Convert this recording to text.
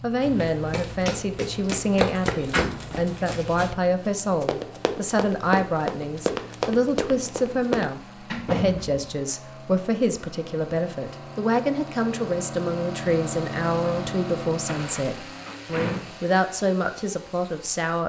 A vain man might have fancied that she was singing at him, and that the by-play of her song, the sudden eye-brightenings, the little twists of her mouth, the head gestures, were for his particular benefit. The waggon had come to rest among the trees an hour or two before sunset, when, without so much as a plot of sour